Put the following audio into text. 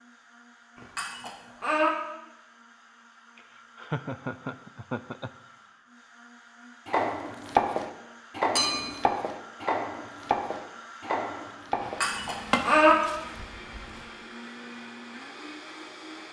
(no speech)